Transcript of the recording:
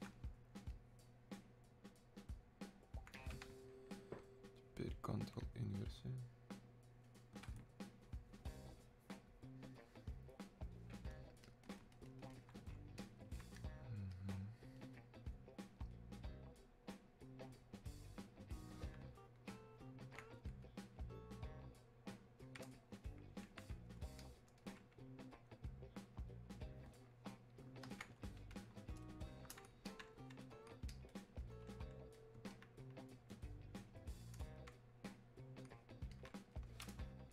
Теперь Ctrl инверсия.